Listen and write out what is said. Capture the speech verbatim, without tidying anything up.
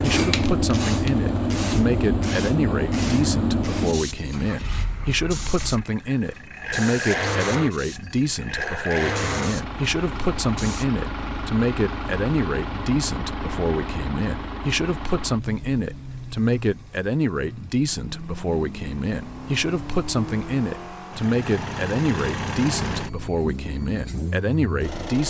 He should have put something in it, to make it, at any rate, decent before we came in. He should have put something in it, to make it, at any rate, decent before we came in. He should have put something in it, to make it, at any rate, decent before we came in. He should have put something in it, to make it, at any rate, decent before we came in. He should have put something in it, to make it, at any rate, decent before we came in. At any rate, decent.